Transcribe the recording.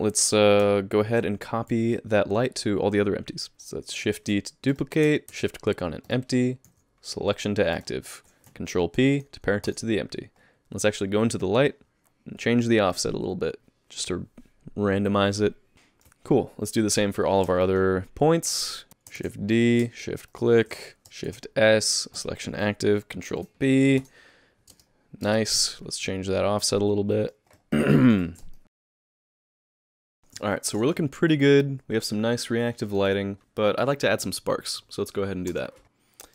let's go ahead and copy that light to all the other empties. So let's Shift D to duplicate, Shift click on an empty, selection to active, Control P to parent it to the empty. Let's actually go into the light and change the offset a little bit, just to randomize it. Cool, let's do the same for all of our other points. Shift D, Shift click, Shift S, selection active, Control P. Nice, let's change that offset a little bit. Alright, so we're looking pretty good. We have some nice reactive lighting, but I'd like to add some sparks, so let's go ahead and do that.